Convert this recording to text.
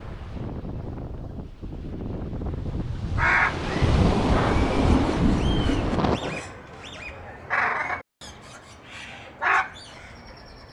(no speech)